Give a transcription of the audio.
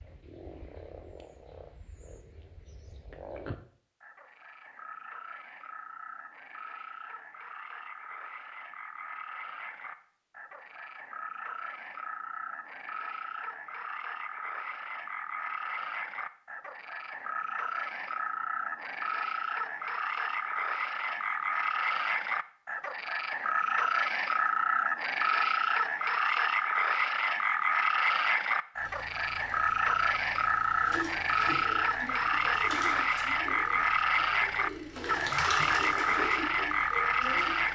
(no speech)